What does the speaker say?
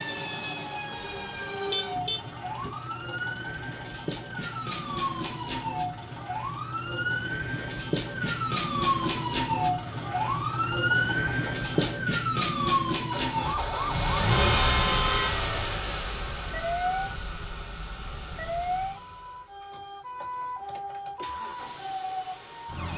(no speech)